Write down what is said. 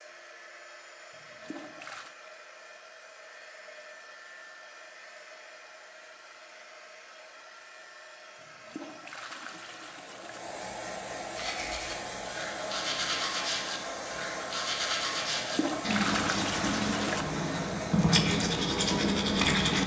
(no speech)